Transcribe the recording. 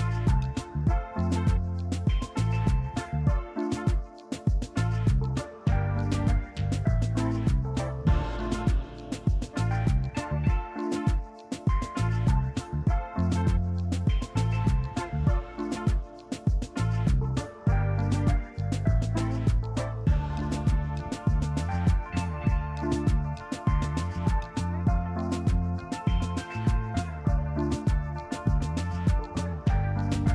(no speech)